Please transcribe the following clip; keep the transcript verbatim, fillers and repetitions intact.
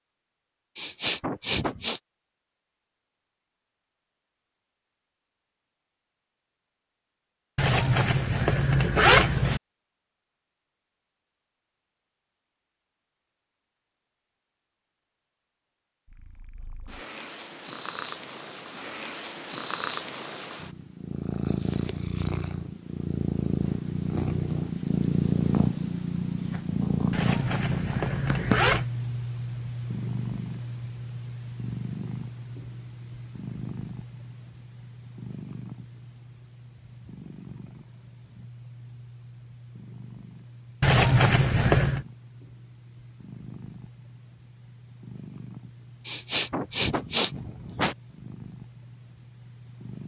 (no speech)